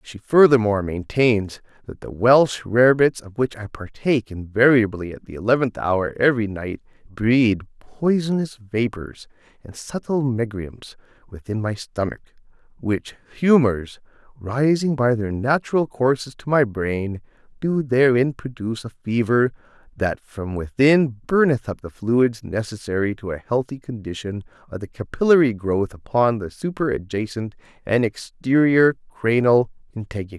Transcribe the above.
She furthermore maintains that the Welsh rarebits of which I partake invariably at the 11th hour every night breed poisonous vapors and subtle megrims within my stomach, which humours, rising by their natural courses to my brain, do therein produce a fever that from within burneth up the fluids necessary to a healthy condition of the capillary growth upon the superadjacent and exterior cranial integument.